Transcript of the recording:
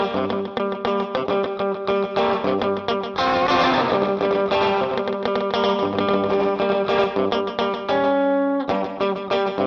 (no speech)